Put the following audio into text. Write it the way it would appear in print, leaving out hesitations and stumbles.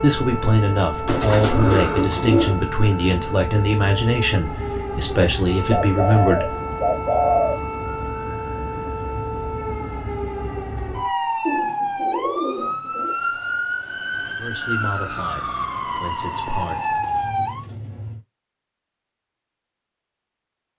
This will be plain enough to all who make a distinction between the intellect and the imagination, especially if it be remembered inversely modified, whence its part.